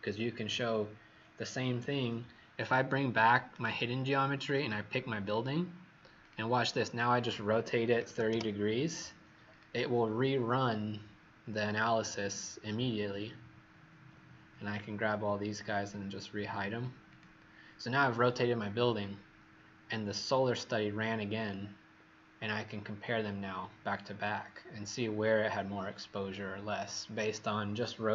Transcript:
because you can show the same thing. If I bring back my hidden geometry and I pick my building, and watch this, now I just rotate it 30 degrees, it will rerun the analysis immediately, and I can grab all these guys and just rehide them. So now I've rotated my building, and the solar study ran again, and I can compare them now back to back and see where it had more exposure or less based on just rotating